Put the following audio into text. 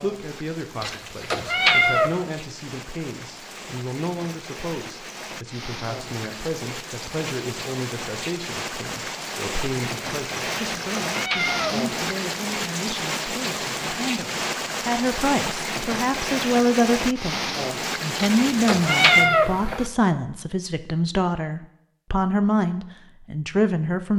Look at the other classic places, which have no antecedent pains, and you will no longer suppose, as you perhaps may at present, that pleasure is only the cessation of pain, or pain of pleasure. This girl is all the very incarnation of truth and candor. At her price, perhaps as well as other people. And Henry Dunbar had bought the silence of his victim's daughter upon her mind, and driven her from